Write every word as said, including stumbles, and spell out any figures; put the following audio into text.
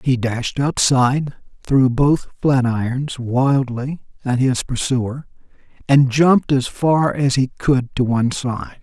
He dashed outside, threw both flatirons wildly at his pursuer, and jumped as far as he could to one side.